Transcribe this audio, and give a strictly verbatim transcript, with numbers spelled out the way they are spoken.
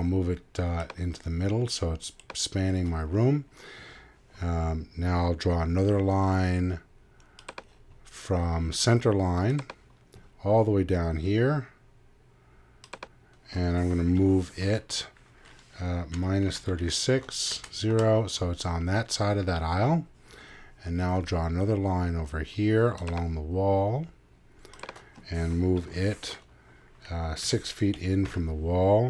I'll move it uh, into the middle so it's spanning my room. Um, now I'll draw another line from center line all the way down here, and I'm going to move it uh, minus thirty-six, zero, so it's on that side of that aisle. And now I'll draw another line over here along the wall and move it uh, six feet in from the wall.